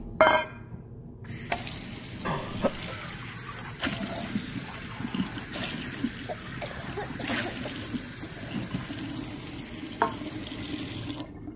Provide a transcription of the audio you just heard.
(no speech)